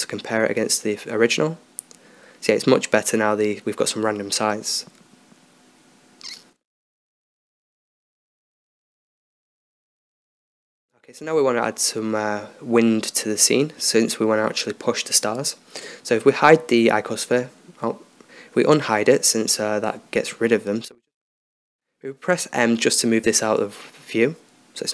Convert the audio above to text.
to compare it against the original. So yeah, it's much better now we've got some random sites. Okay, so now we want to add some wind to the scene, since we want to actually push the stars. So if we hide the icosphere, we unhide it, since that gets rid of them. So we press M just to move this out of view.